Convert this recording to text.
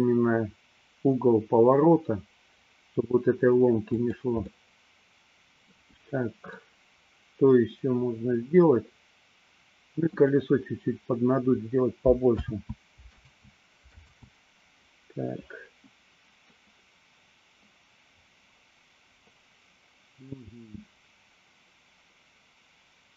именно угол поворота, чтобы вот этой ломки не шло. Так, что еще можно сделать? Ну, колесо чуть-чуть поднадуть, сделать побольше. Так.